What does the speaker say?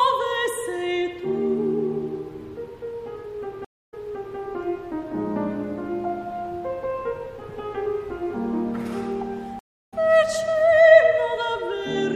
(no speech)